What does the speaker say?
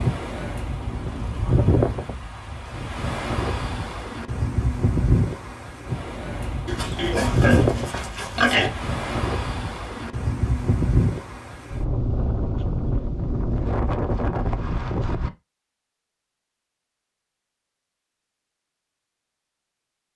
(no speech)